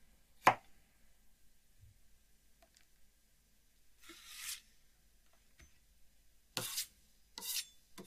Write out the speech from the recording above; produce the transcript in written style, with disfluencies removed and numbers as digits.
(no speech)